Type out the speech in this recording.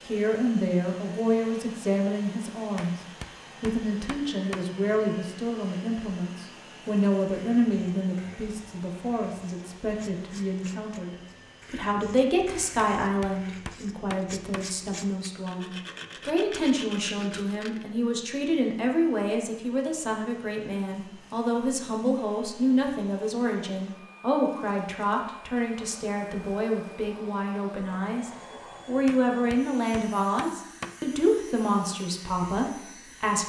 Here and there, a warrior was examining his arms, with an attention that is rarely bestowed on the implements, when no other enemy than the beasts of the forest is expected to be encountered. But how did they get to Sky Island? Inquired the third stub-nosed one. Great attention was shown to him, and he was treated in every way as if he were the son of a great man, although his humble host knew nothing of his origin. "Oh," cried Trot, turning to stare at the boy with big, wide-open eyes. "Were you ever in the Land of Oz?" "Who do the monsters, Papa?" asked